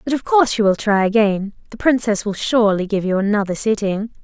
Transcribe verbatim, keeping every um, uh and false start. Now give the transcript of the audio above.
But of course you will try again. The princess will surely give you another sitting.